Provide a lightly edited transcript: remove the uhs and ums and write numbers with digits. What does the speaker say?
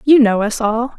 You know us all.